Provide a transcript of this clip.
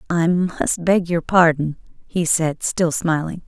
"I must beg your pardon," he said, still smiling.